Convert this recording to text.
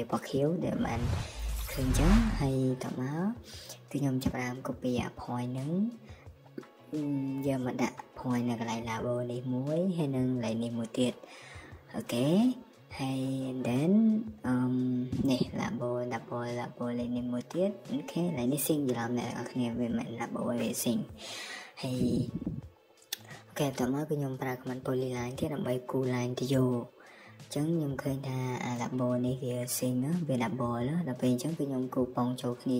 bọc hiếu để mà anh khuyên chó hay thoải mái từ nhóm cho bạn copy phôi nứng giờ mà đã phôi là lại là bồ đi muối hay nâng lại đi một tiệt ok hay đến nè là bồ lên đi một tiết ok lại đi sinh gì làm này nghe về mình là bồ vệ sinh hay ok thoải mái của nhóm pra của mình polyline thế là bay cu line thì vô chẳng nhóm khơi tha là bồ này thì sinh á về là bồ đó là vì chẳng cái nhóm cụ bông chỗ kia